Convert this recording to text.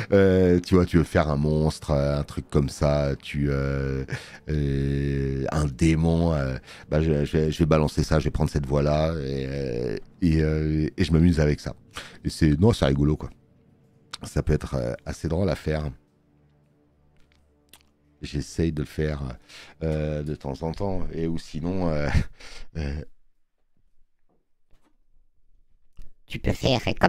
Tu vois, tu veux faire un monstre, un truc comme ça, un démon, je vais balancer ça, je vais prendre cette voie-là et je m'amuse avec ça. Et c'est rigolo, quoi. Ça peut être assez drôle à faire. J'essaye de le faire de temps en temps. Ou sinon... tu peux faire comme